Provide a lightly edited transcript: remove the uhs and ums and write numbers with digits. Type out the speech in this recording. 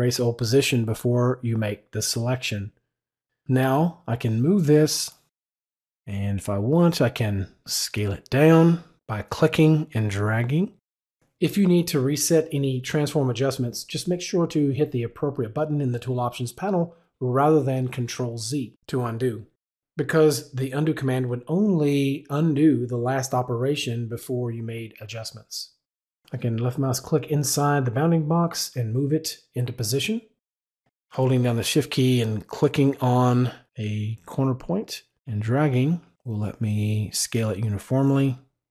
trace old position before you make the selection. Now I can move this, and if I want, I can scale it down by clicking and dragging. If you need to reset any transform adjustments, just make sure to hit the appropriate button in the Tool Options panel rather than Control-Z to undo, because the undo command would only undo the last operation before you made adjustments. I can left mouse click inside the bounding box and move it into position, holding down the Shift key and clicking on a corner point and dragging will let me scale it uniformly